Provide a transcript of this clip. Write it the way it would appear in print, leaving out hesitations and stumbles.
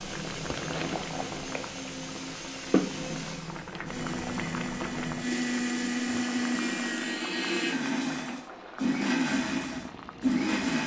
(no speech)